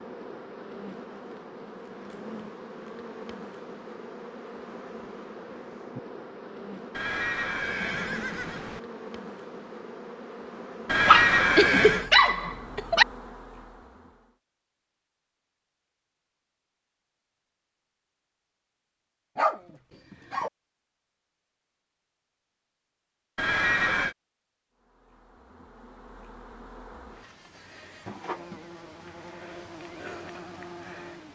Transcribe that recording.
(no speech)